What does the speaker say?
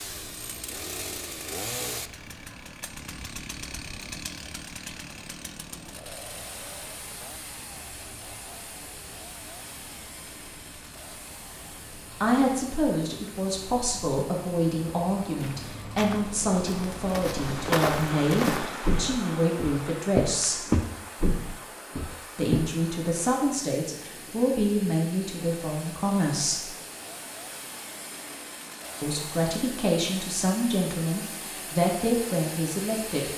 I had supposed it was possible avoiding argument and not citing authority to our name, continue a brief address. The injury to the southern states will be mainly to the foreign commerce. It was gratification to some gentlemen that their friend is elected,